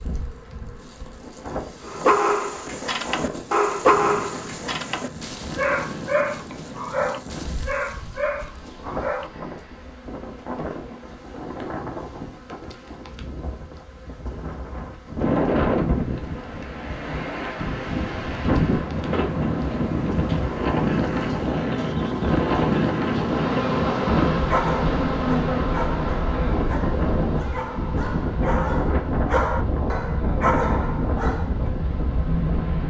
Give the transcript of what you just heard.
(no speech)